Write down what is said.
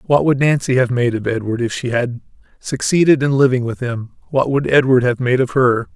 What would Nancy have made of Edward if she had succeeded in living with him? What would Edward have made of her